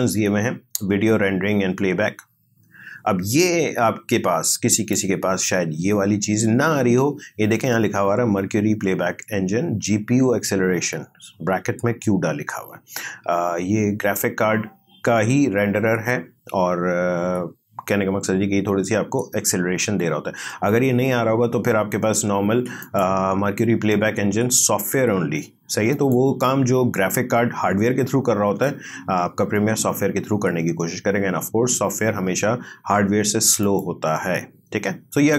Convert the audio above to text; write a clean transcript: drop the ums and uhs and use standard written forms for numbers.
दिए हुए हैं, वीडियो रेंडरिंग एंड प्लेबैक। अब ये आपके पास किसी के पास शायद ये वाली चीज़ ना आ रही हो। ये देखें यहाँ लिखा हुआ है mercury playback engine GPU acceleration, bracket में CUDA लिखा हुआ है। ये ग्राफिक कार्ड का ही रेंडरर है और कहने का मकसद है कि थोड़ी सी आपको एक्सेलरेशन दे रहा होता है। अगर ये नहीं आ रहा होगा तो फिर आपके पास normal mercury playback engine software only, सही है। तो वो काम जो ग्राफिक कार्ड हार्डवेयर के थ्रू कर रहा होता है आपका प्रीमियर सॉफ्टवेयर के थ्रू करने की कोशिश करेंगे। एंड ऑफ कोर्स सॉफ्टवेयर हमेशा हार्डवेयर से स्लो होता है, ठीक है। तो ये